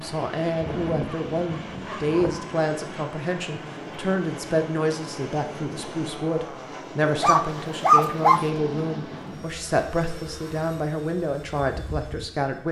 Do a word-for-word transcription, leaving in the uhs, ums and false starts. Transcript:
saw Anne, who, after one dazed glance of comprehension, turned and sped noiselessly back through the spruce wood, never stopping till she gained her own gabled room, where she sat breathlessly down by her window and tried to collect her scattered wits.